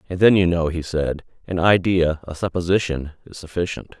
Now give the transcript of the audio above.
And then you know, he said, an idea, a supposition, is sufficient.